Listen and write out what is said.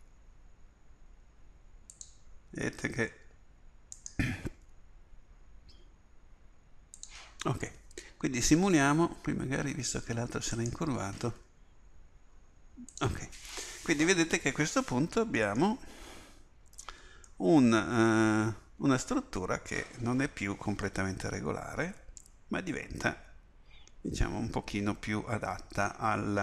vedete che ok, quindi simuliamo, poi magari, visto che l'altro si era incurvato, ok, quindi vedete che a questo punto abbiamo una struttura che non è più completamente regolare, ma diventa, diciamo, un pochino più adatta al